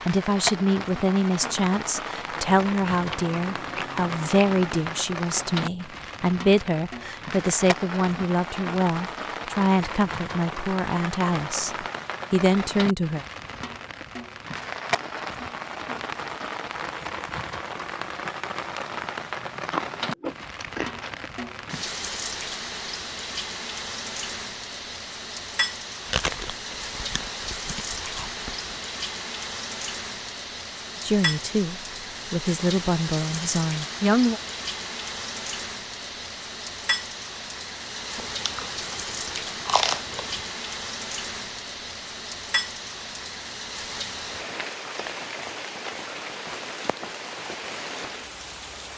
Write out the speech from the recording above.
And if I should meet with any mischance, tell her how very dear she was to me, and bid her, for the sake of one who loved her well, try and comfort my poor Aunt Alice." He then turned to her. Journey too, with his little bundle on his arm. Young